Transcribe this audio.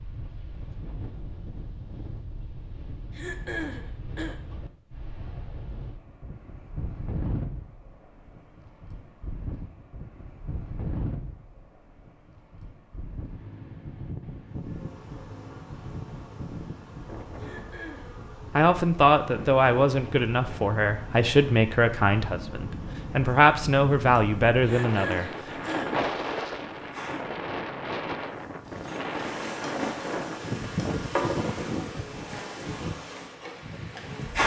I often thought that though I wasn't good enough for her, I should make her a kind husband, and perhaps know her value better than another.